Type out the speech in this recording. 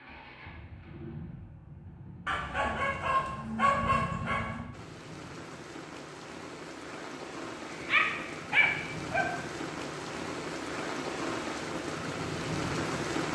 (no speech)